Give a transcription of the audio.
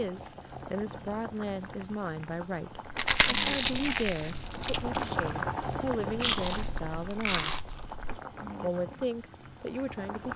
is, then this broad land is mine by right, and how do we dare put you to shame by living in grander style than I? One would think that you were trying to be